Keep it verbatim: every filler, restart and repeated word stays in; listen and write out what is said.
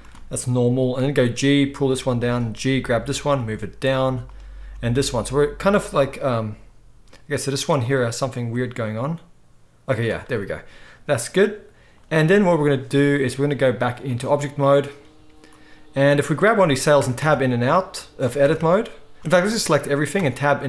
That's normal. And then go G, pull this one down, G, grab this one, move it down, and this one. So we're kind of like, um, okay, so this one here has something weird going on. Okay, yeah, there we go. That's good. And then what we're gonna do is we're gonna go back into object mode. And if we grab one of these sails and tab in and out of edit mode, in fact, let's just select everything and tab in